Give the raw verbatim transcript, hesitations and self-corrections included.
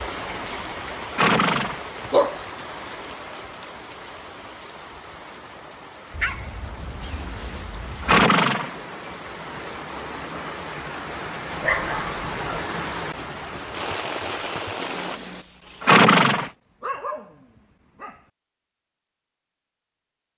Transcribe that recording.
Look.